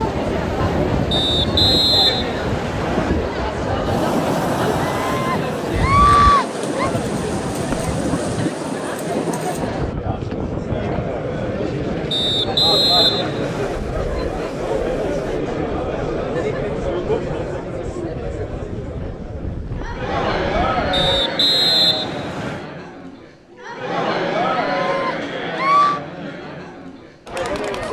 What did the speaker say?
(no speech)